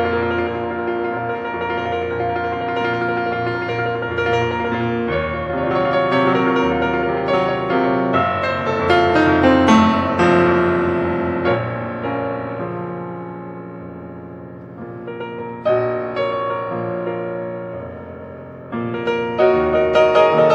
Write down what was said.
(no speech)